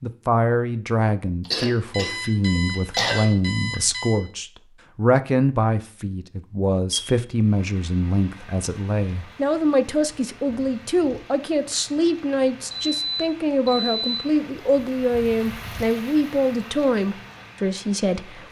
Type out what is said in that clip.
The fiery dragon, fearful fiend with flame, was scorched. Reckoned by feet, it was 50 measures in length as it lay. Now that my tusk is ugly too, I can't sleep nights just thinking about how completely ugly I am, and I weep all the time. He said,